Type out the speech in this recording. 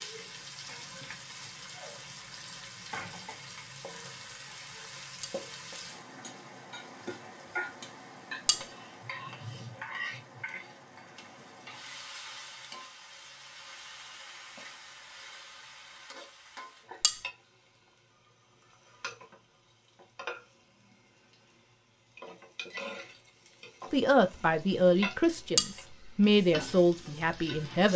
The earth by the early Christians. May their souls be happy in heaven.